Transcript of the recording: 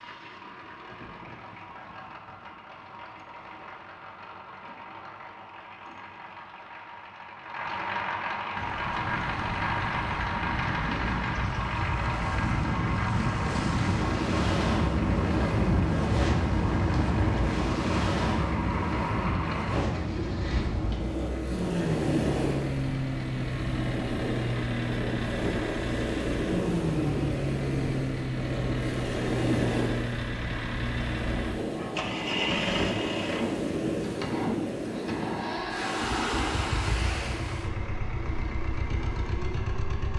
(no speech)